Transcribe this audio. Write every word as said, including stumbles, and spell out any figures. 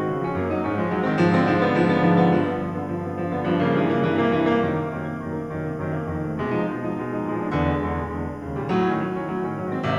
(no speech)